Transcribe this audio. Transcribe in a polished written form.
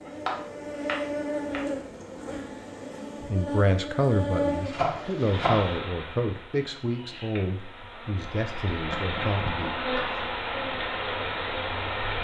And brass color buttons. Hello color or code 6 weeks old, whose destinies were thought to be